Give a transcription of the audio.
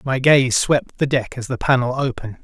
My gaze swept the deck as the panel opened.